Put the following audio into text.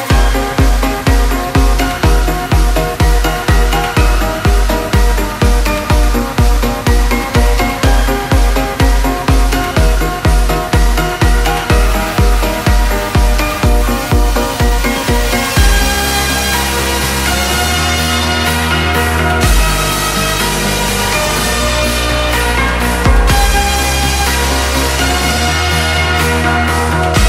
(no speech)